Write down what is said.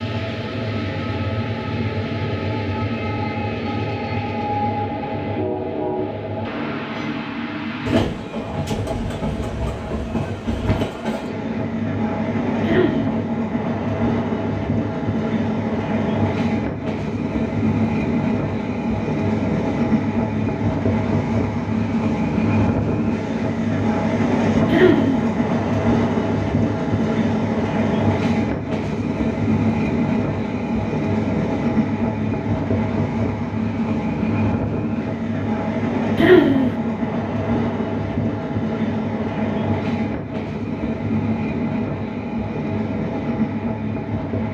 (no speech)